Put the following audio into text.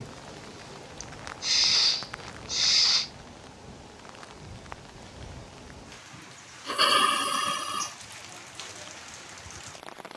(no speech)